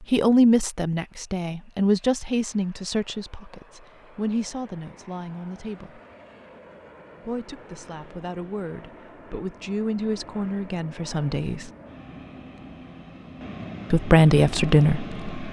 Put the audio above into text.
He only missed them next day, and was just hastening to search his pockets when he saw the notes lying on the table. Boyd took the slap without a word, but withdrew into his corner again for some days. With brandy after dinner.